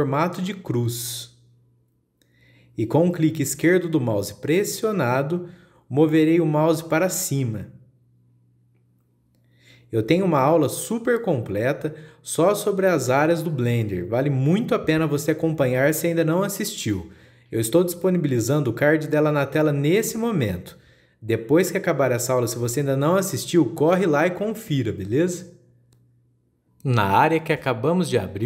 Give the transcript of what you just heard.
formato de cruz. E com o clique esquerdo do mouse pressionado, moverei o mouse para cima. Eu tenho uma aula super completa só sobre as áreas do Blender. Vale muito a pena você acompanhar se ainda não assistiu. Eu estou disponibilizando o card dela na tela nesse momento. Depois que acabar essa aula, se você ainda não assistiu, corre lá e confira, beleza? Na área que acabamos de abrir,